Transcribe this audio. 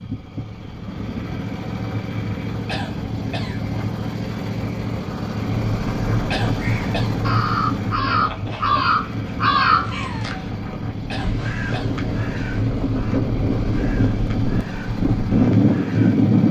(no speech)